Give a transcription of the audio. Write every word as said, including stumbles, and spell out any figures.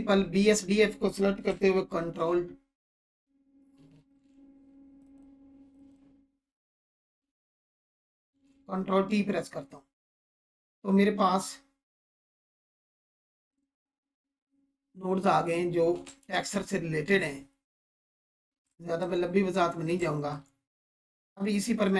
B S D F को select करते हुए कंट्रोल कंट्रोल टी प्रेस करता हूँ तो मेरे पास नोड्स आ गए हैं जो टेक्सचर से रिलेटेड हैं। ज़्यादा मैं लंबी वजाहत में नहीं जाऊँगा। अभी इसी पर मैं